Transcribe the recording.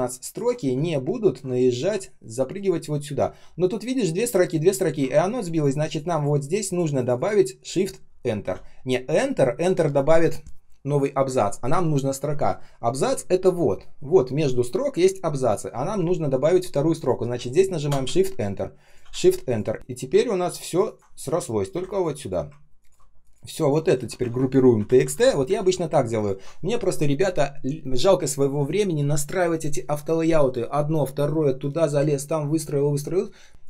строки не будут наезжать, запрыгивать вот сюда. Но тут видишь 2 строки, и оно сбилось. Значит, нам вот здесь нужно добавить Shift-Enter. Не Enter добавит новый абзац, а нам нужна строка. Абзац это вот. Вот между строк есть абзацы, а нам нужно добавить вторую строку. Значит, здесь нажимаем Shift-Enter. Shift-Enter. И теперь у нас все срослось, только вот сюда. Все, вот это теперь группируем TXT. Вот я обычно так делаю. Мне просто, ребята, жалко своего времени настраивать эти автолейауты. Одно, второе, туда залез, там выстроил.